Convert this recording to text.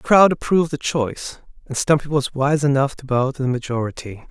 crowd approved the choice, and some people was wise enough to bow to the majority.